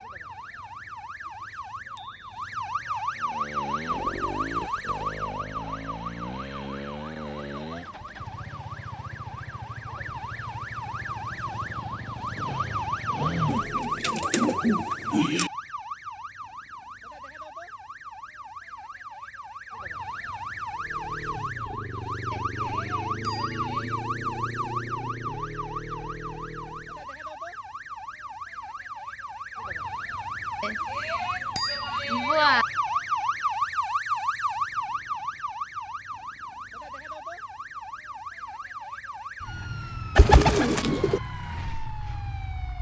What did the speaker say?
Buah.